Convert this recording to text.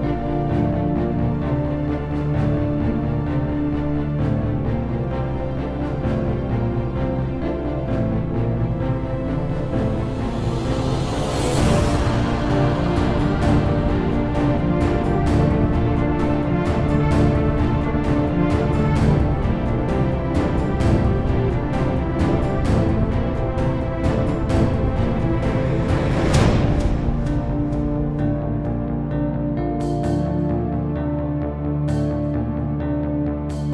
(no speech)